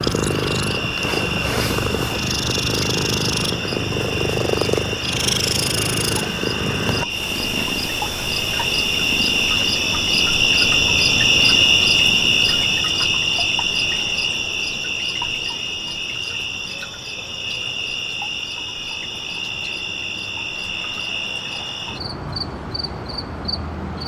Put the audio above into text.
(no speech)